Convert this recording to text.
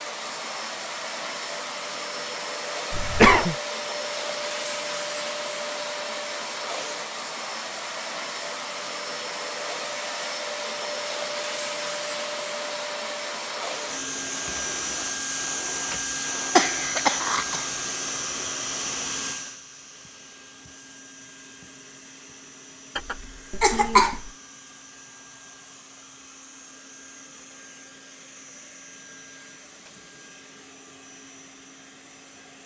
(no speech)